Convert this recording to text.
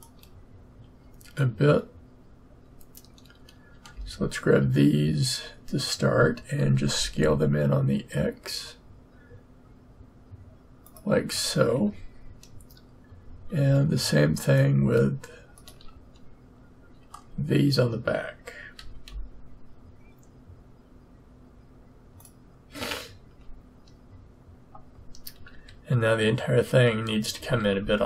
a bit. So let's grab these to start and just scale them in on the X like so. And the same thing with these on the back. And now the entire thing needs to come in a bit